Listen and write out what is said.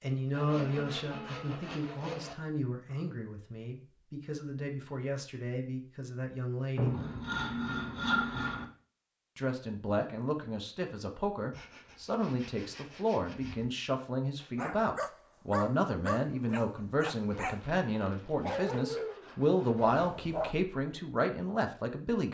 And you know, Alyosha, I've been thinking all this time you were angry with me because of the day before yesterday, because of that young lady. Dressed in black and looking as stiff as a poker, suddenly takes the floor and begins shuffling his feet about, while another man, even though conversing with a companion on important business, will the while keep capering to right and left like a billy